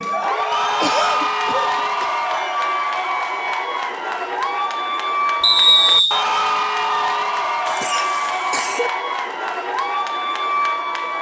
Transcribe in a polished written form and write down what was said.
(no speech)